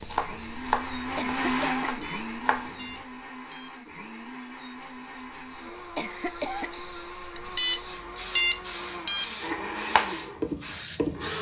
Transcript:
(no speech)